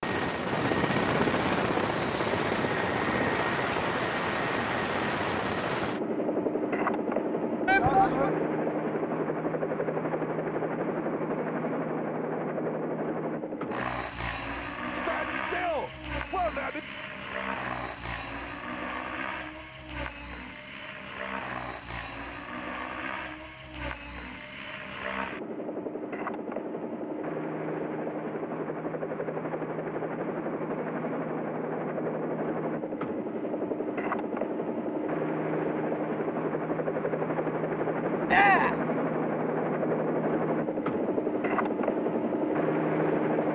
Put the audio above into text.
(no speech)